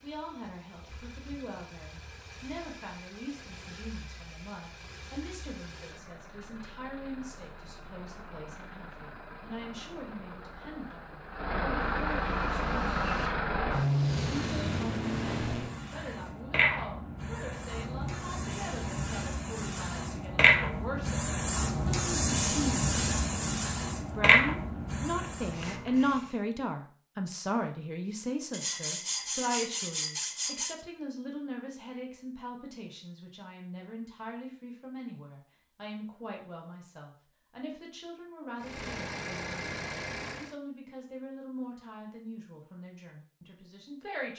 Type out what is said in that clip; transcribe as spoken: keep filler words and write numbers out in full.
We all had our help, but could do well there. Never found the least inconvenience from the mud, and Mister Wingfold says it is entirely a mistake to suppose the place unhealthy, and I am sure he may be depended on, for he thoroughly understands the country. And so is my companion. Better not move at all. Better stay in London altogether than travel forty miles to get into a worse affair. London is extremely brown. Brown? Not fair, and not very dark. I'm sorry to hear you say so, sir, but I assure you, excepting those little nervous headaches and palpitations which I am never entirely free from anywhere, I am quite well myself, and if the children were rather tired today, it was only because they were a little more tired than usual from their journey. Interposition. Very